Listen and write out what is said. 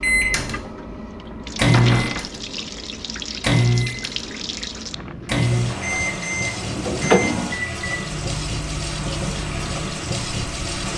(no speech)